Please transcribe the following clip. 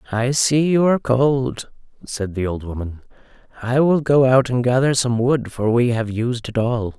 "I see you are cold," said the old woman. "I will go out and gather some wood, for we have used it all."